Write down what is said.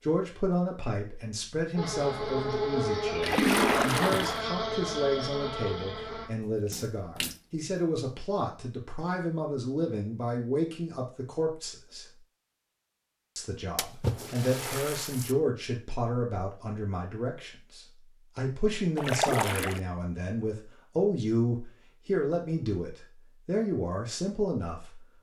George put on a pipe and spread himself over the easy chair, and Harris hopped his legs on the table and lit a cigar. He said it was a plot to deprive him of his living by waking up the corpses. That's the job, and that Harris and George should potter about under my directions. I'm pushing them aside every now and then with, "Oh, you, here, let me do it. There you are, simple enough.